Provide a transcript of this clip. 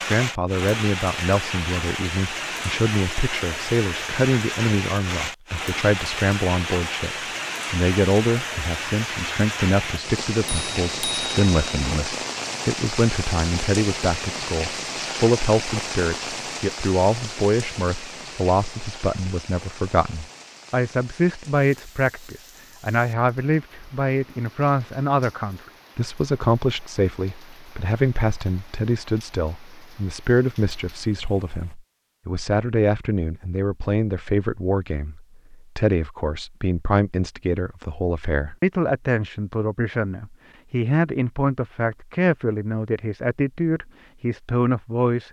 Grandfather read me about Nelson the other evening and showed me a picture of sailors cutting the enemy's armor off as they tried to scramble on board ship. When they get older, they have sense and strength enough to stick to their principles, then listen. It was winter time and Teddy was back at school, full of health and spirits, yet through all his boyish mirth, the loss of his button was never forgotten. I subsist by its practice, and I have lived by it in France and other countries. This was accomplished safely, but having passed him, Teddy stood still, and the spirit of mischief seized hold of him. It was Saturday afternoon, and they were playing their favorite war game. Teddy, of course, being prime instigator of the whole affair. Little attention to the prisoner. He had, in point of fact, carefully noted his attitude, his tone of voice,